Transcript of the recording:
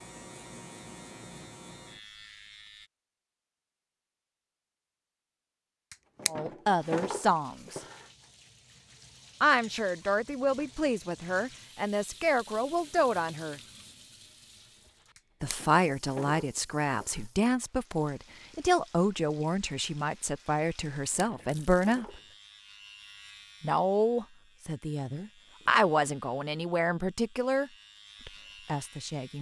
All other songs. I'm sure Dorothy will be pleased with her, and the Scarecrow will dote on her. The fire delighted Scraps, who danced before it, until Ojo warned her she might set fire to herself and burn up. "No," said the other. "I wasn't going anywhere in particular," asked the Shaggy